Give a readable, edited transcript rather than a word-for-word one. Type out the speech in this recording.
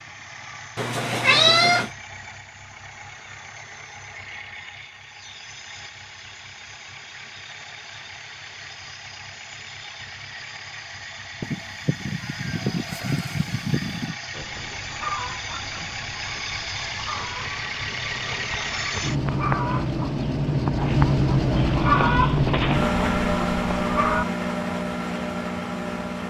(no speech)